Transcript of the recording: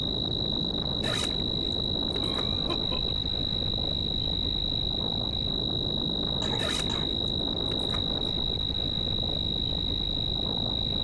(no speech)